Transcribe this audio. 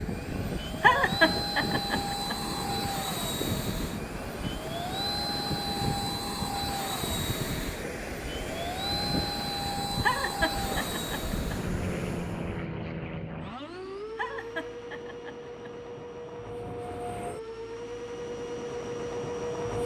(no speech)